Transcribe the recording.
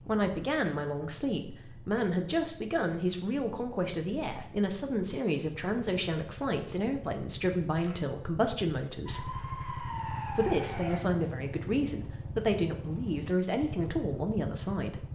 When I began my long sleep, man had just begun his real conquest of the air in a sudden series of transoceanic flights in airplanes driven by internal combustion motors. For this they assign the very good reason that they do not believe there is anything at all on the other side.